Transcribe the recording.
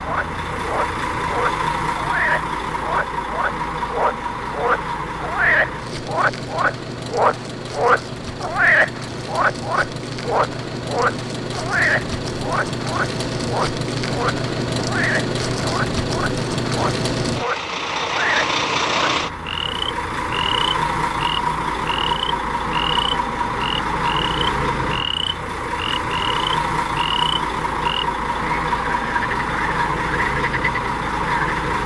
(no speech)